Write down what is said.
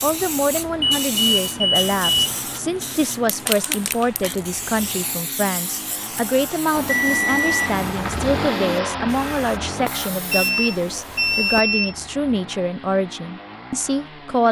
Although more than 100 years have elapsed since this was first imported to this country from France, a great amount of misunderstanding still prevails among a large section of dog breeders regarding its true nature and origin. See,